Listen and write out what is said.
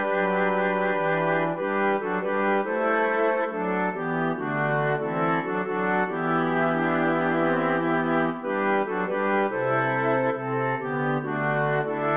(no speech)